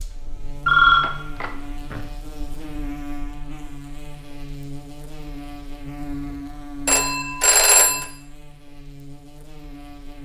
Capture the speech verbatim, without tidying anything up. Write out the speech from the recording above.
(no speech)